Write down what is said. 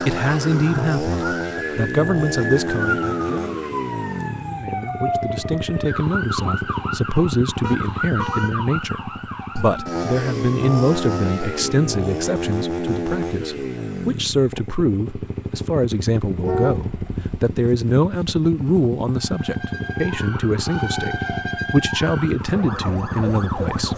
It has indeed happened that governments of this kind, which the distinction taken notice of supposes to be inherent in their nature. But there have been in most of them extensive exceptions to the practice, which serve to prove, as far as example will go, that there is no absolute rule on the subject, to a single state, which shall be attended to in another place.